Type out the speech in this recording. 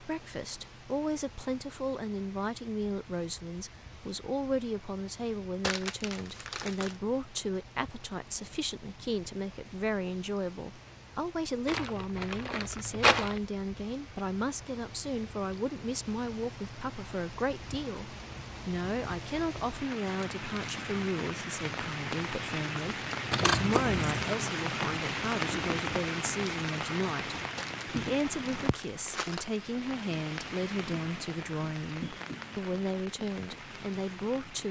Breakfast, always a plentiful and inviting meal at Rosamond's, was already upon the table when they returned, and they brought to it appetites sufficiently keen to make it very enjoyable. "I'll wait a little while, Mammy," Elsie said, lying down again, "but I must get up soon, for I wouldn't miss my walk with Papa for a great deal." "No, I cannot often allow a departure from rules," he said kindly but firmly, "and tomorrow night Elsie will find it harder to go to bed in season than tonight." He answered with a kiss, and taking her hand, led her down to the drawing room when they returned, and they brought to